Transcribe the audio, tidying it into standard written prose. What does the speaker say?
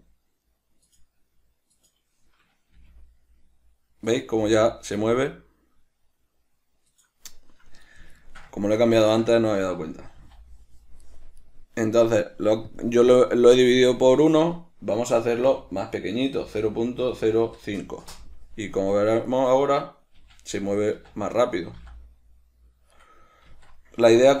¿Veis cómo ya se mueve? Como lo he cambiado antes no me había dado cuenta. Entonces yo lo he dividido por 1. Vamos a hacerlo más pequeñito, 0.05. Y como veremos ahora, se mueve más rápido. La idea